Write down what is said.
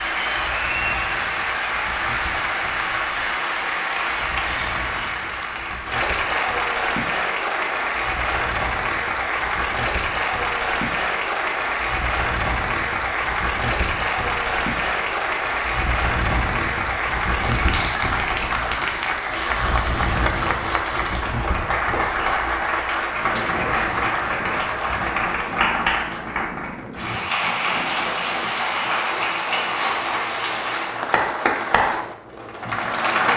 (no speech)